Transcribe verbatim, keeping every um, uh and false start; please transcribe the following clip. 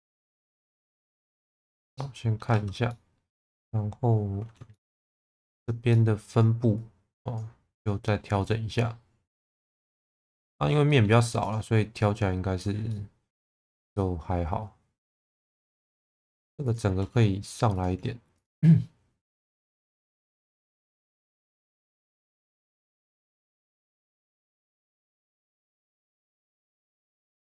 我先看一下，然后这边的分布哦，就再调整一下。啊，因为面比较少了，所以挑起来应该是就还好。这个整个可以上来一点。